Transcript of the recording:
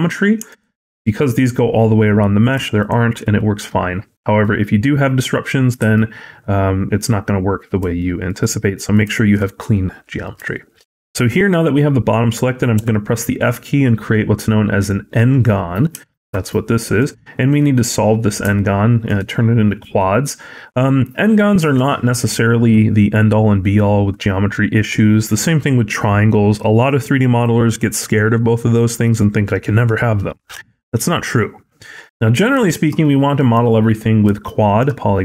geometry. Because these go all the way around the mesh, there aren't, and it works fine. However, if you do have disruptions, then it's not going to work the way you anticipate. So make sure you have clean geometry. So here, now that we have the bottom selected, I'm going to press the F key and create what's known as an n-gon. That's what this is. And we need to solve this n-gon and turn it into quads. N-gons are not necessarily the end-all and be-all with geometry issues. The same thing with triangles. A lot of 3D modelers get scared of both of those things and think I can never have them. That's not true. Now, generally speaking, we want to model everything with quad polygons.